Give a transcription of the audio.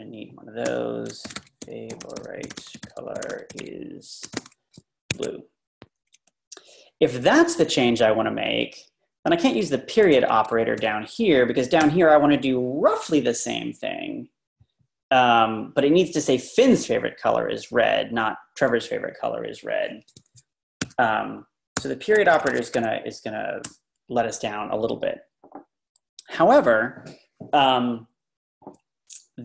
I need one of those. Favorite color is blue. If that's the change I want to make, then I can't use the period operator down here, because down here I want to do roughly the same thing. But it needs to say Finn's favorite color is red, not Trevor's favorite color is red. So the period operator is gonna let us down a little bit. However,